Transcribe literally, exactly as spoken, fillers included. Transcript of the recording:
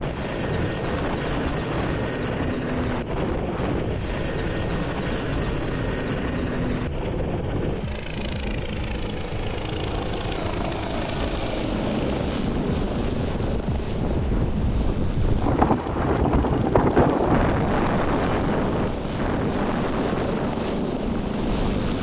(no speech)